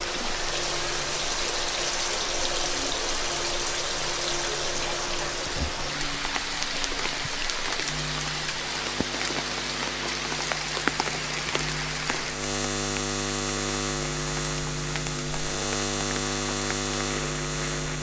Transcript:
(no speech)